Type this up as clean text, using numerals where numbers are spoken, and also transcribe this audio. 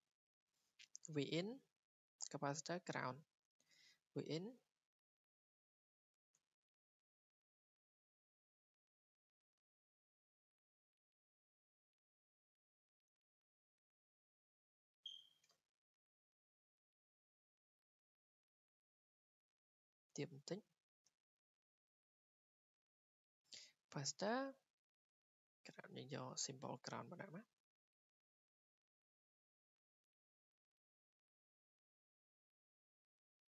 Vin capacitor ground. Vin tiếp tích capacitor ground như do symbol ground mà đã.